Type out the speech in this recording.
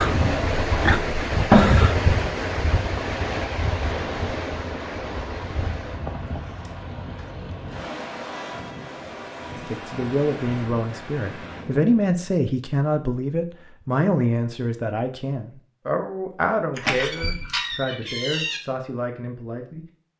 To the will of the indwelling Spirit. If any man say he cannot believe it, my only answer is that I can. Oh, I don't care, cried the bear, saucy-like and impolitely.